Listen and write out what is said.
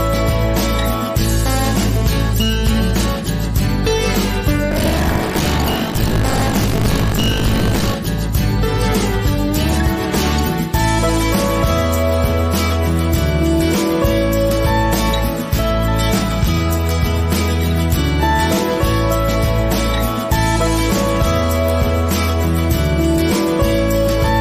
(no speech)